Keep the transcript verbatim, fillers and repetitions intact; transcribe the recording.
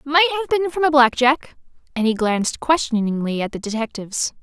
Might have been from a blackjack, and he glanced questioningly at the detectives.